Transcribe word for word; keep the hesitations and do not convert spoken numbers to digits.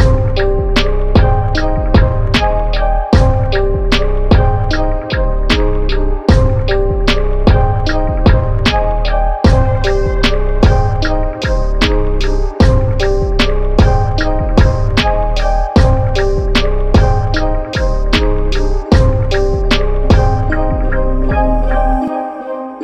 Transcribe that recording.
(no speech)